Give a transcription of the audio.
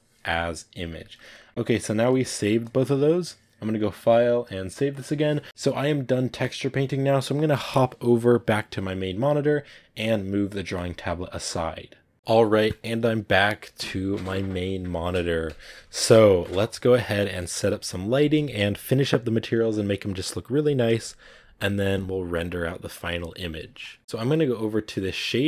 as image. Okay, so now we saved both of those. I'm going to go File and save this again. So I am done texture painting now. So I'm going to hop over back to my main monitor and move the drawing tablet aside. All right, and I'm back to my main monitor. So let's go ahead and set up some lighting and finish up the materials and make them just look really nice. And then we'll render out the final image. So I'm going to go over to this shade